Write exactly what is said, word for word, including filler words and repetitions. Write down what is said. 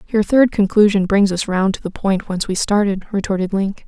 Your third conclusion brings us round to the point whence we started, retorted Link.